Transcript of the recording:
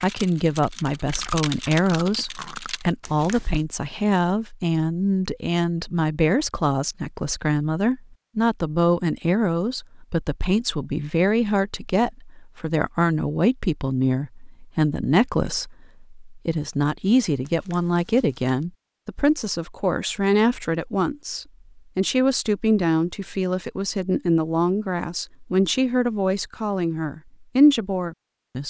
I can give up my best bow and arrows and all the paints I have and my bear's claws necklace, grandmother. Not the bow and arrows, but the paints will be very hard to get, for there are no white people near. And the necklace, it is not easy to get one like it again." The princess, of course, ran after it at once, and she was stooping down to feel if it was hidden in the long grass when she heard a voice calling her, "Ingiborg."